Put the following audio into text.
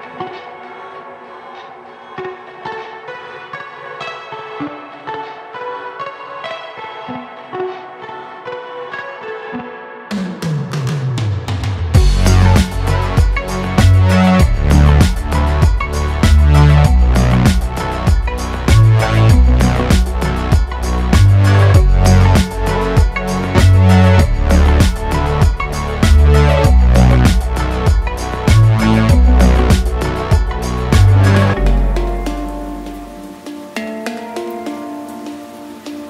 (no speech)